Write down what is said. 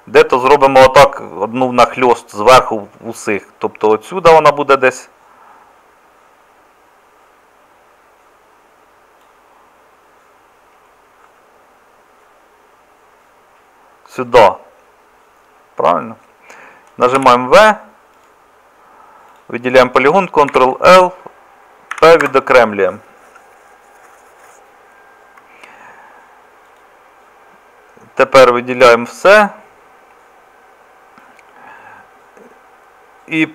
Де-то зробимо отак, одну нахльост зверху усіх. Тобто отсюди вона буде десь. Сюди. Правильно? Нажимаємо V. Виділяємо полігон, Ctrl-L, P відокремлюємо. Тепер виділяємо все. І